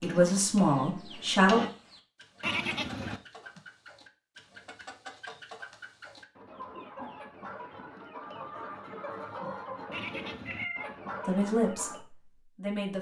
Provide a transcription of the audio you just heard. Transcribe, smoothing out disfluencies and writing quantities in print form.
It was a small, shallow of his lips. They made the